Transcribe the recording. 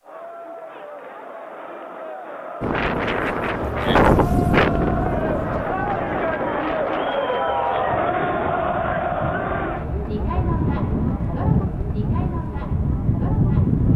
(no speech)